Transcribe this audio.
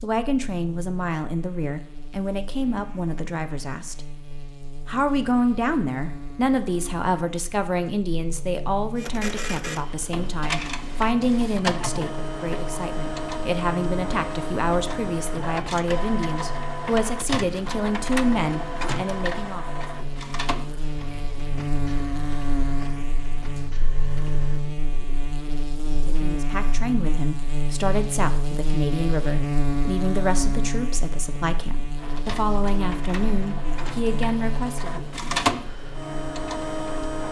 The wagon train was a mile in the rear, and when it came up, one of the drivers asked, "How are we going down there?" None of these, however, discovering Indians, they all returned to camp about the same time, finding it in a state of great excitement, it having been attacked a few hours previously by a party of Indians, who had succeeded in killing 2 men and in making off. Taking his pack train with him, started south to the Canadian River, leaving the rest of the troops at the supply camp. The following afternoon, he again requested